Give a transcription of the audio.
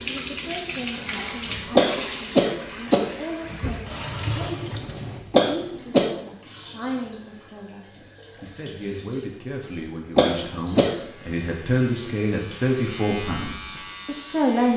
The president acted tirelessly under oversight of Congress, keeping Ghana shining with silver. He said he had weighed it carefully when he reached home, and it had turned the scale at 34 pounds. So,